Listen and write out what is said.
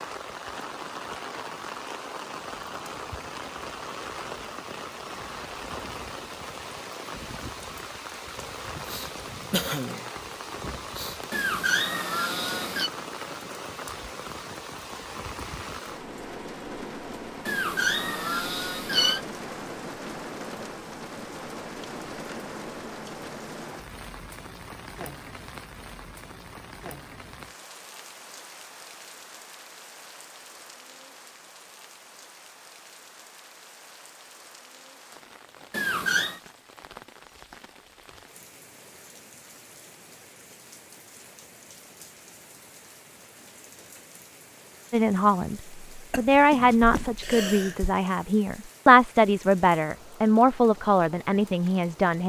In Holland, but there I had not such good reeds as I have here. Last studies were better and more full of color than anything he has done